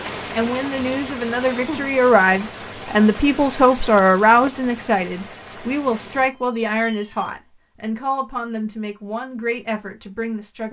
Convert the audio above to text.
And when the news of another victory arrives, and the people's hopes are aroused and excited, we will strike while the iron is hot, and call upon them to make one great effort to bring the struggle